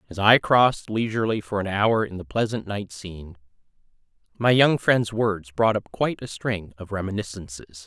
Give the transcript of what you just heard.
as I crossed leisurely for an hour in the pleasant night scene. My young friend's words brought up quite a string of reminiscences.